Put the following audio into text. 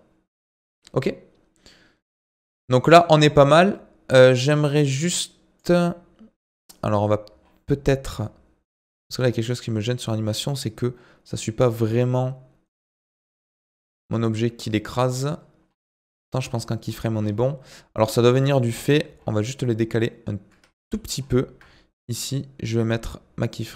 Ok. Donc là, on est pas mal. J'aimerais juste... Alors, on va peut-être... Parce que là, il y a quelque chose qui me gêne sur l'animation, c'est que ça ne suit pas vraiment mon objet qui l'écrase. Je pense qu'un keyframe, on est bon. Alors, ça doit venir du fait... On va juste le décaler un tout petit peu. Ici, je vais mettre ma keyframe.